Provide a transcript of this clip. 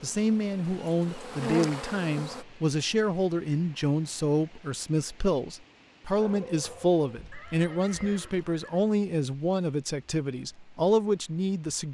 The same man who owned the Daily Times was a shareholder in Jones Soap or Smith's Pills. Parliament is full of it, and it runs newspapers only as one of its activities, all of which need the